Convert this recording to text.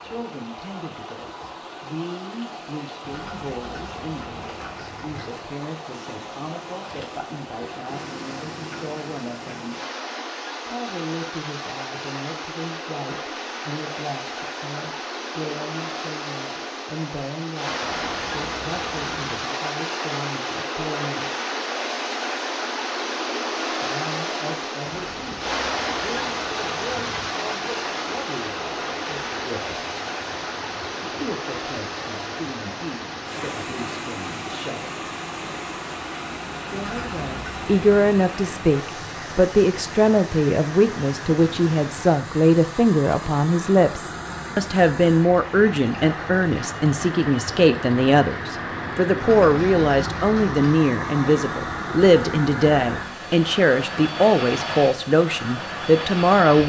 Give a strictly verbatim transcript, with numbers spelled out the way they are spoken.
Children tend to debate memes, boosters, bullies, and bullies. Use appearance to stay comical, get button bypass, to show one of them. Carver lifted his eyes and looked to his right and his left to Ted, Dan, and Sheree, and Bo and Rob. They stepped into the quiet doorway to Corona. Silent as ever since. Here's the voice of the struggling, said the girl. Fearful heads were digging deep, said Blueskin, shuddering. Ted was eager enough to speak, but the extremity of weakness to which he had sunk laid a finger upon his lips. He must have been more urgent and earnest in seeking escape than the others, for the poor realized only the near and visible, lived in today, and cherished the always false notion that tomorrow